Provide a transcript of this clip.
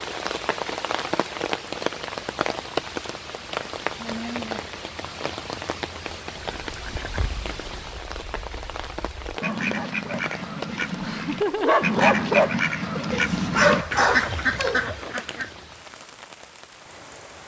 (no speech)